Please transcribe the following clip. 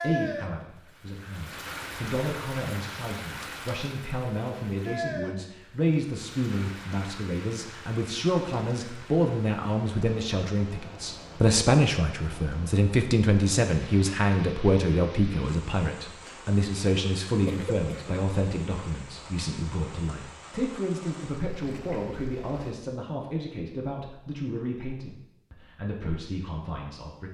Eve, however, was at hand. To Donna Connor and Clayton, rushing pell-mell from the adjacent woods, raised the swooning masqueraders, and with shrill clamours bore them their arms within the sheltering thickets. But a Spanish writer affirms that in 1527 he was hanged at Puerto del Pico as a pirate, and this assertion is fully confirmed by authentic documents recently brought to light. Take, for instance, the perpetual quarrel between the artists and the half-educated about literary painting, and approach the confines of Britain.